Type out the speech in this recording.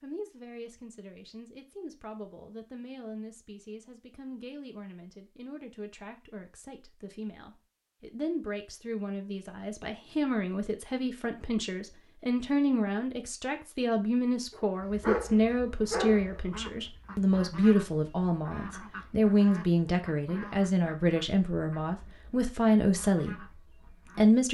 From these various considerations, it seems probable that the male in this species has become gaily ornamented in order to attract or excite the female. It then breaks through one of these eyes by hammering with its heavy front pincers, and turning round, extracts the albuminous core with its narrow posterior pincers. The most beautiful of all moths, their wings being decorated, as in our British emperor moth, with fine ocelli. And Mr.